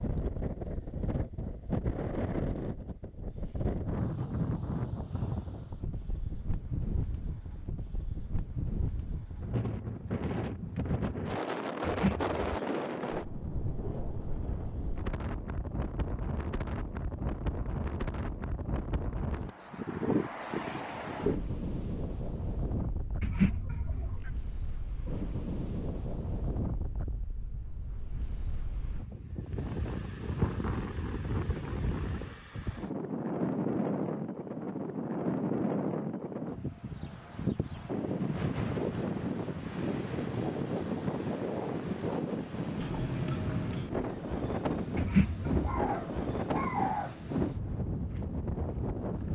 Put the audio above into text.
(no speech)